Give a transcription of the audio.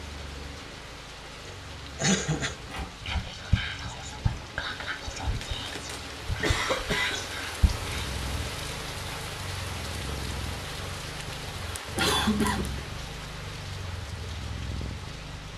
(no speech)